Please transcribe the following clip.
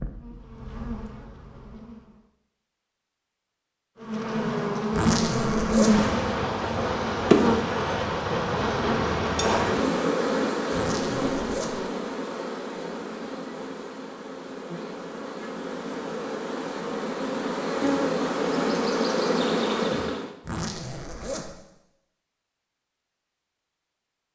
(no speech)